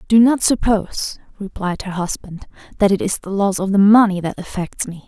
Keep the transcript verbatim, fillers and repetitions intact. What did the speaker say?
"Do not suppose," replied her husband, "that it is the loss of the money that affects me.